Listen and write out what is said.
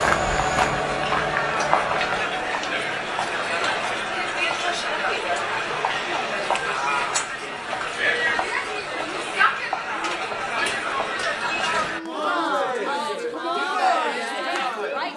(no speech)